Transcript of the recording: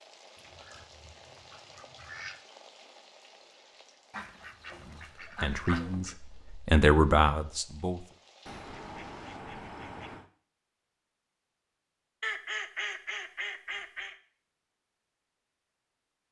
and retrieve, and there were baths both.